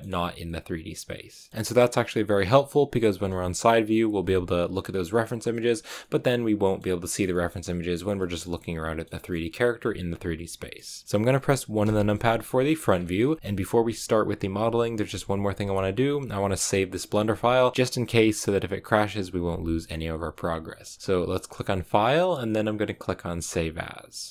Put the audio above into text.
not in the 3D space. And so that's actually very helpful because when we're on side view, we'll be able to look at those reference images, but then we won't be able to see the reference images when we're just looking around at the 3D character in the 3D space. So I'm going to press 1 on the numpad for the front view. And before we start with the modeling, there's just one more thing I want to do. I want to save this Blender file just in case so that if it crashes, we won't lose any of our progress. So let's click on File, and then I'm going to click on Save As.